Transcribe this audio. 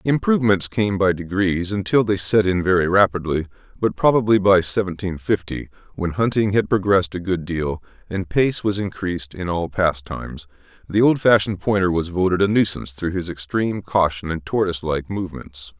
Improvements came by degrees until they set in very rapidly, but probably by 1750, when hunting had progressed a good deal and pace was increased in all pastimes, the old-fashioned pointer was voted a nuisance through his extreme caution and tortoise-like movements.